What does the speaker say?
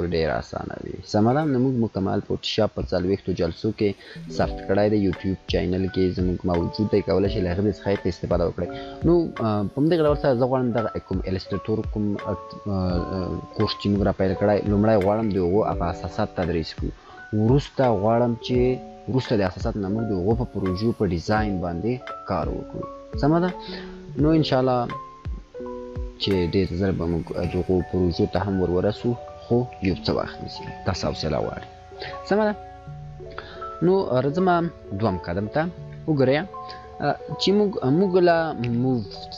ډیر اسانه وي. سماله موږ مکمل فوټوشاپ په 40 جلسو کې ثبت کړای دی. یوټیوب چینل کې زموږ موجود دی، کولای شئ له هغه څخه استفاده وکړئ. نو په دې ډول سره زه غواړم دغه کوم الستراتور کوم کورس چې موږ را پیل کړی، لومړی غواړم د هغو اساسات تدریس کړو. وروسته غواړم چې وروسته د اساسات نه موږ د هغو په پروژو په ډیزاین باندې کار وکړو. سمه ده؟ نو انشاءالله چې ډېر ژر به موږ دغو پروژو ته هم ورورسو، خو یو څه وخت نیسي، تاسو حوصله غواړي. سمه ده؟ نو راځم دویم قدم ته. وګورئ چې موږ له موو